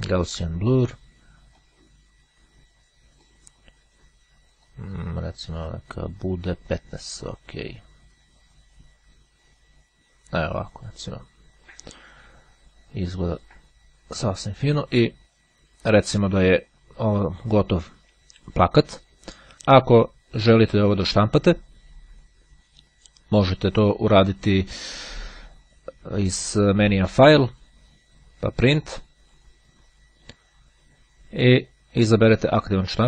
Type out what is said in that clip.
Gaussian blur. Recimo neka bude 15, ok. Evo ovako, recimo. Izgleda sasvim fino i recimo da je ovo gotov plakat. Ako želite ovo da štampate, možete to uraditi iz menija File, pa Print i izaberete aktivan štamp.